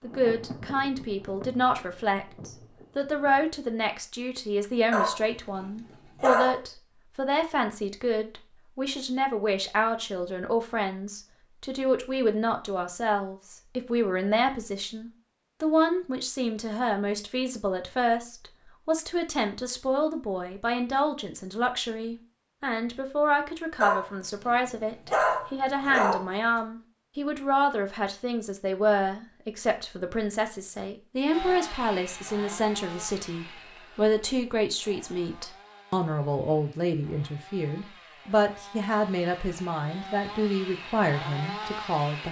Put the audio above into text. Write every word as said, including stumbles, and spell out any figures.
The good, kind people did not reflect that the road to the next duty is the only straight one, or that, for their fancied good, we should never wish our children or friends to do what we would not do ourselves, if we were in their position. The one which seemed to her most feasible at first was to attempt to spoil the boy by indulgence and luxury; and before I could recover from the surprise of it, he had a hand on my arm. He would rather have had things as they were, except for the princess's sake. The Emperor's palace is in the centre of the city, where the two great streets meet. The honourable old lady interfered, but he had made up his mind that duty required him to call at the